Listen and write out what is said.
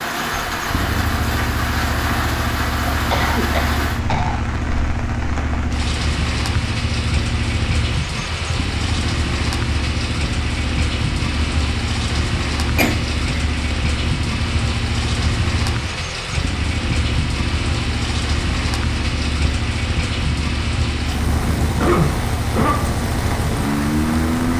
(no speech)